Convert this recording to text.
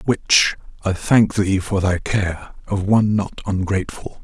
which I thank thee for thy care of one not ungrateful.